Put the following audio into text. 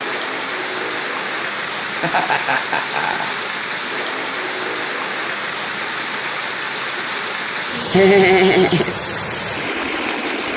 (no speech)